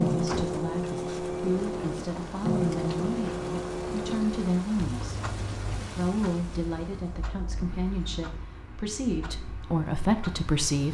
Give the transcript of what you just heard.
Most of the latter, who, instead of following them immediately, returned to their homes. Raoul, delighted at the Count's companionship, perceived, or affected to perceive,